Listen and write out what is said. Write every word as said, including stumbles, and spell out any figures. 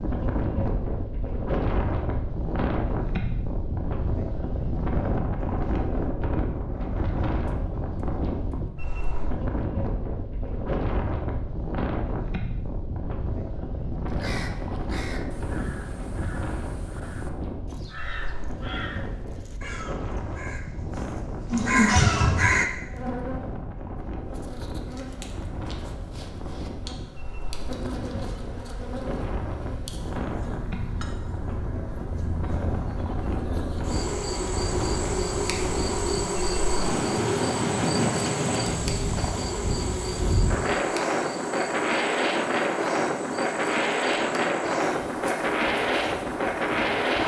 (no speech)